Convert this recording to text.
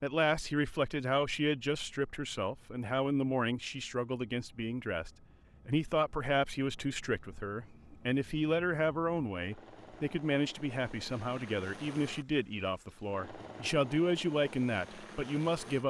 At last he reflected how she had just stripped herself, and how in the morning she struggled against being dressed, and he thought perhaps he was too strict with her, and if he let her have her own way, they could manage to be happy somehow together, even if she did eat off the floor. You shall do as you like in that, but you must give up